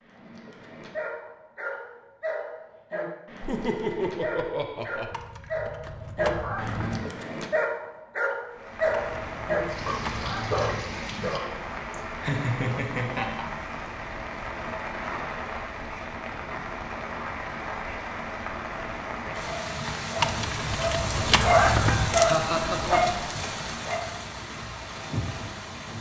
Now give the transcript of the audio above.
(no speech)